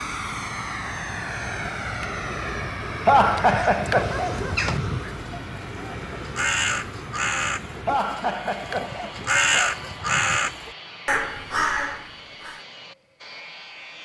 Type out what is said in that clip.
(no speech)